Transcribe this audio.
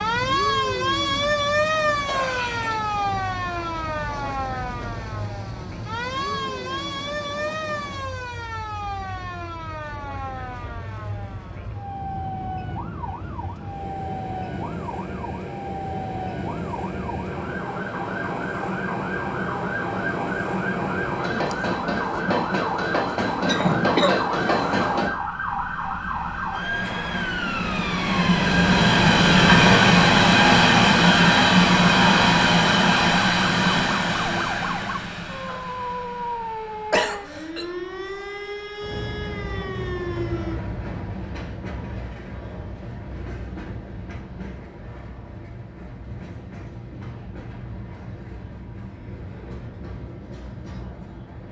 (no speech)